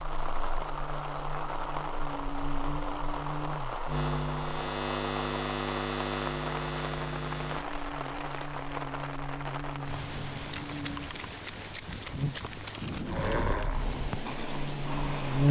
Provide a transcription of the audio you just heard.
(no speech)